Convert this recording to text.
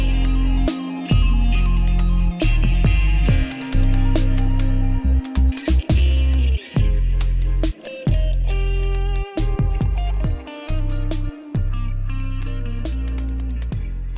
(no speech)